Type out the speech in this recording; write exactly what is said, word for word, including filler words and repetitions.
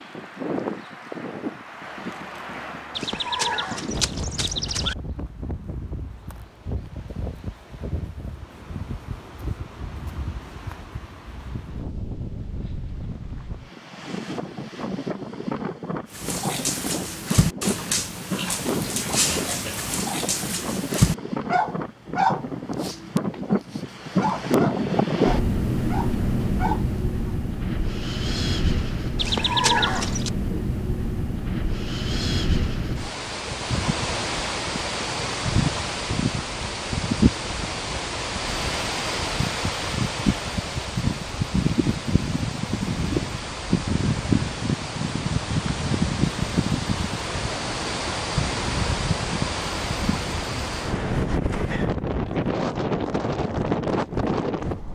(no speech)